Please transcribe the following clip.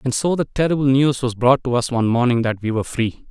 And so the terrible news was brought to us one morning that we were free.